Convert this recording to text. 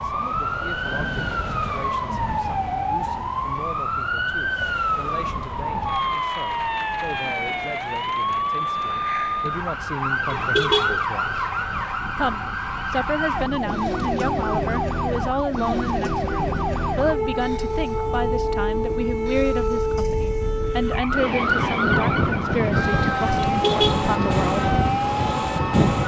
Some of the fearful objects and situations have something gruesome for normal people too, in relation to danger, and so, though they are exaggerated in intensity, they do not seem incomprehensible to us. Come, supper has been announced, and young Oliver, who is all alone in the next room, will have begun to think by this time that we have wearied of his company, and entered into some dark conspiracy to thrust him forth upon the world.